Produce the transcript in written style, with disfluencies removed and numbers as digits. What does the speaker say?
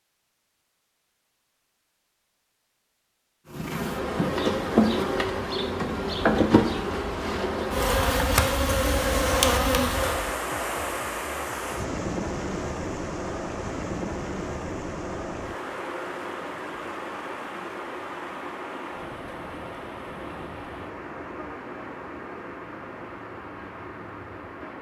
(no speech)